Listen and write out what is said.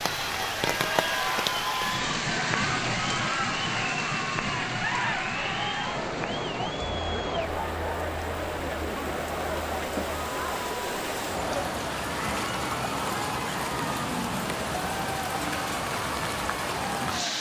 (no speech)